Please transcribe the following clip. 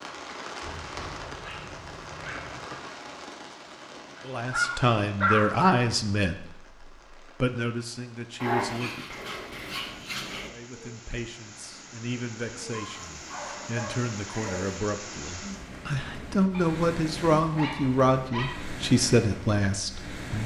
Last time their eyes met, but noticing that she was looking with impatience and even vexation, and turned the corner abruptly. I don't know what is wrong with you, Roger, she said at last.